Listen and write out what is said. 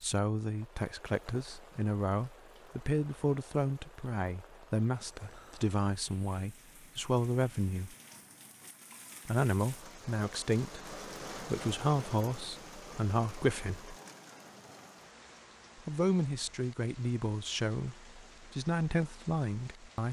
So the tax collectors, in a row, appeared before the throne to pray their master to devise some way to swell the revenue. An animal, now extinct, which was half horse and half griffin. Of Roman history great Nebor's shown, 'tis 9/10 lying,